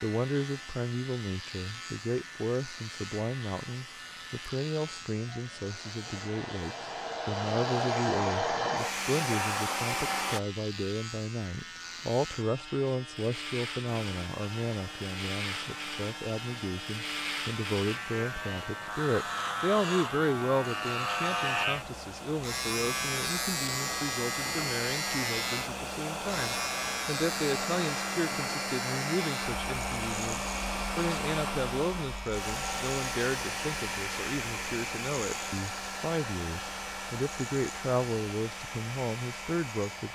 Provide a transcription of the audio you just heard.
The wonders of primeval nature, the great forests and sublime mountains, the perennial streams and sources of the great lakes, the marvels of the earth, the splendors of the tropic sky by day and by night, all terrestrial and celestial phenomena are monarchy on the honest self-abnegation and devoted philanthropic spirit. They all knew very well that the enchanting countess's illness arose from an inconvenience resulting from marrying two husbands at the same time, and that the Italian's cure consisted in removing such inconvenience. But in Anna Pavlovna's presence, no one dared to think of this or even appear to know it. 5 years, and if the great traveler lives to come home, his third book, The